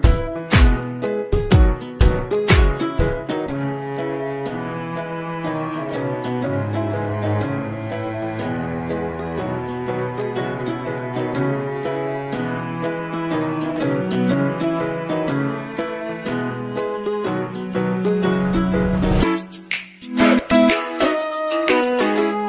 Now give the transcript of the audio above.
(no speech)